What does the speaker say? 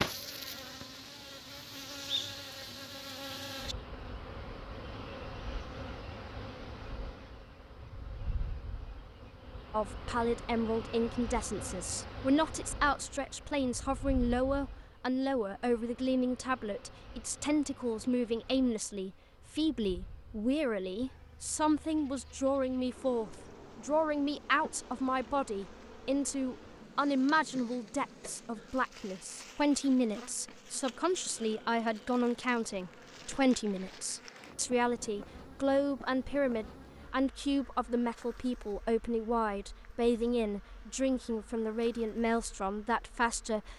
Of pallid emerald incandescences, were not its outstretched planes hovering lower and lower over the gleaming tablet, its tentacles moving aimlessly, feebly, wearily? Something was drawing me forth, drawing me out of my body, into unimaginable depths of blackness. 20 minutes. Subconsciously, I had gone on counting. 20 minutes. It's reality, globe and pyramid, and cube of the metal people opening wide, bathing in, drinking from the radiant maelstrom that faster